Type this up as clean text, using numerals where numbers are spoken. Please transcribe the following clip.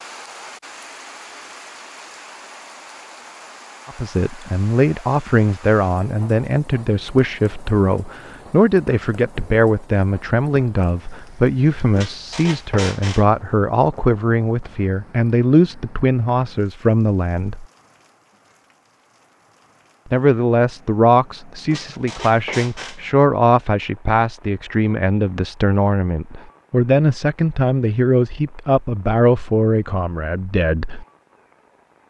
opposite and laid offerings thereon, and then entered their swift to row. Nor did they forget to bear with them a trembling dove, but Euphemus seized her and brought her all quivering with fear, and they loosed the twin hawsers from the land. Nevertheless, the rocks, ceaselessly clashing, shore off as she passed the extreme end of the stern ornament. For then a second time the heroes heaped up a barrow for a comrade, dead.